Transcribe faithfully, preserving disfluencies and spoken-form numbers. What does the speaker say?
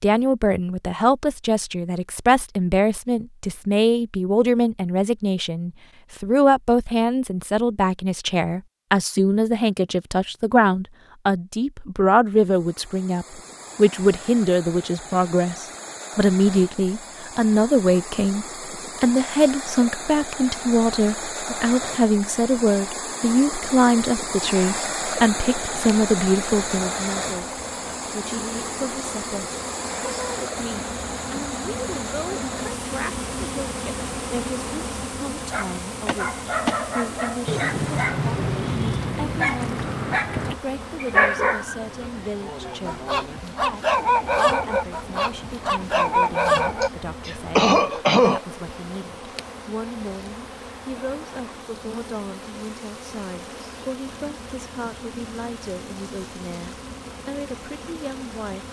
Daniel Burton with a helpless gesture that expressed embarrassment, dismay, bewilderment, and resignation, threw up both hands and settled back in his chair. As soon as the handkerchief touched the ground, a deep, broad river would spring up, which would hinder the witch's progress. But immediately, another wave came, and the head sunk back into the water. Without having said a word, the youth climbed up the tree and picked some of the beautiful golden apples, which he ate for his supper. There was once upon a time a witch who, in the shape of a used every moment to break the windows of a certain village church. In fact, all efforts now should be turned toward building, the doctor said. That was what he needed. One morning, he rose up before dawn and went outside, for he felt his heart would be lighter in the open air, married a pretty young wife